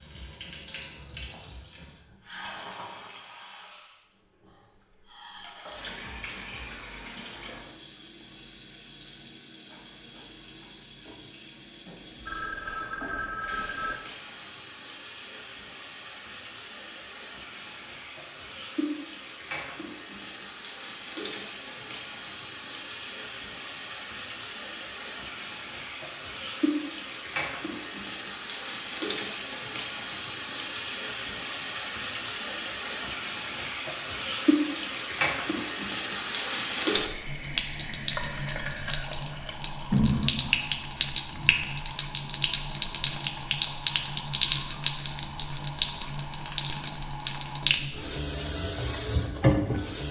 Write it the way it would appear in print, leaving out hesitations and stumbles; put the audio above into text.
(no speech)